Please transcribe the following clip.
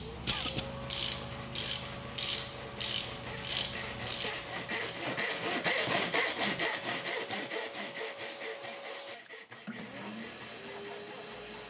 (no speech)